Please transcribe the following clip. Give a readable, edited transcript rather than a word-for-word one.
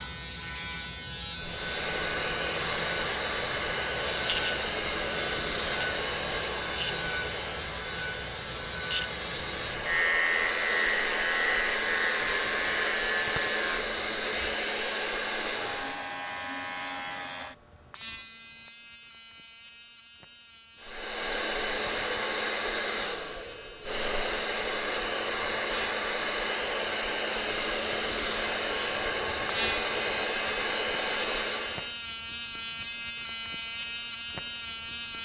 (no speech)